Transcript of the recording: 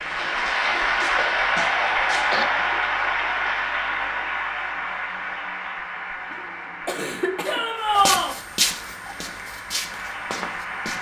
(no speech)